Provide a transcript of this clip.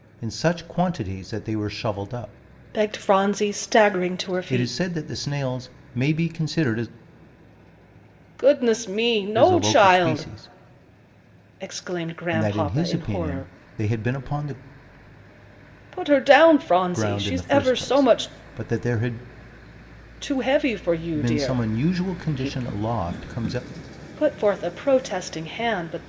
in such quantities that they were shoveled up," begged Phronsie, staggering to her feet. "It is said that the snails may be considered as..." "Goodness me, no, child!" species, exclaimed Grandpapa in horror. They had been upon the "Put her down, Phronsie. She's ever so much..." But that there had "too heavy for you, dear." Some unusual condition aloft comes up. Put forth a protesting hand, but